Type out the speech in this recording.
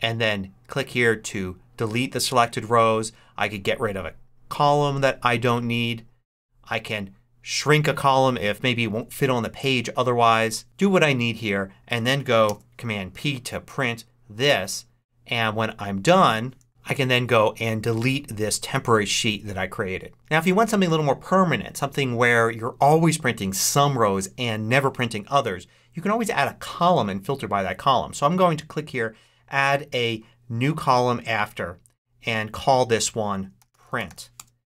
and then click here to delete the selected rows. I could get rid of a column that I don't need. I can shrink a column if maybe it won't fit on the page otherwise. Do what I need here and then go Command P to print this. And when I'm done I can then go and delete this temporary sheet that I created. Now if you want something a little more permanent, something where you're always printing some rows and never printing others, you can always add a column and filter by that column. So I'm going to click here, add a new column after, and call this one Print.